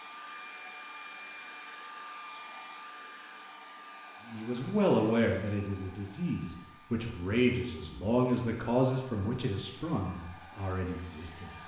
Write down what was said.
He was well aware that it is a disease which rages as long as the causes from which it has sprung are in existence.